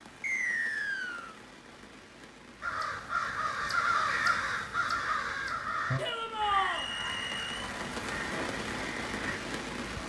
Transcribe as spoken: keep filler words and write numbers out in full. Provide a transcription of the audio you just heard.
Kill 'em all!